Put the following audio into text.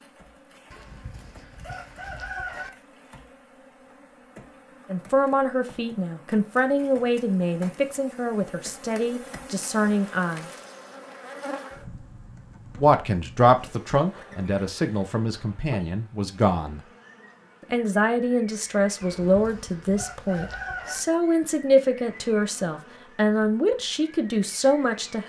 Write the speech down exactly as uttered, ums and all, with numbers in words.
And firm on her feet now, confronting the waiting maid and fixing her with her steady, discerning eye. Watkins dropped the trunk, and at a signal from his companion, was gone. Anxiety and distress was lowered to this point, so insignificant to herself, and on which she could do so much to